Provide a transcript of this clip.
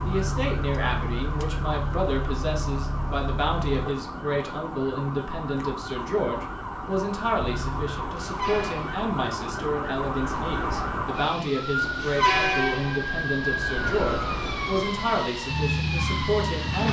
The estate near Aberdeen, which my brother possesses by the bounty of his great uncle and dependent of Sir George, was entirely sufficient to support him and my sister in elegance and ease. The bounty of his great uncle and dependent of Sir George was entirely sufficient to support him and